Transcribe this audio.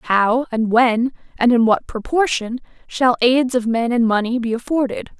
How, and when, and in what proportion, shall aids of men and money be afforded?